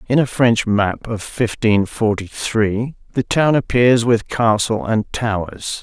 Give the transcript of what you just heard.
In a French map of 1543, the town appears with castle and towers.